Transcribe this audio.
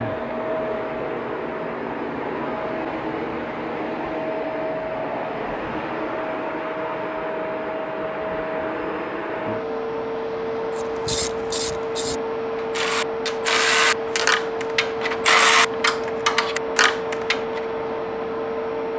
(no speech)